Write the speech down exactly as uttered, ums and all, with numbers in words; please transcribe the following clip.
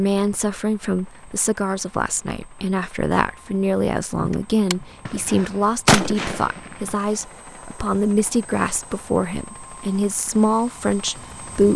man suffering from the cigars of last night, and after that, for nearly as long again, he seemed lost in deep thought, his eyes upon the misty grass before him, and his small French boot